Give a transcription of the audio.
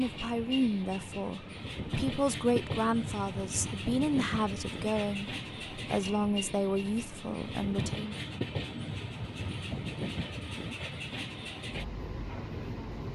of Pyrene, therefore, people's great-grandfathers had been in the habit of going as long as they were youthful and retained.